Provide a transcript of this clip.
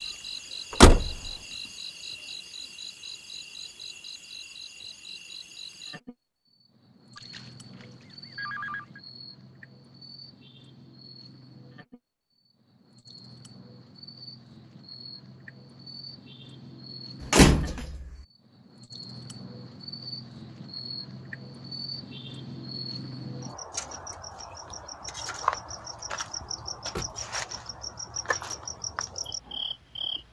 (no speech)